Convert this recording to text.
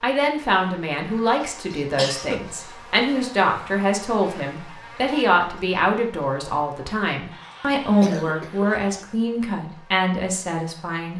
I then found a man who likes to do those things, and whose doctor has told him that he ought to be out of doors all the time. My own work were as clean-cut and as satisfying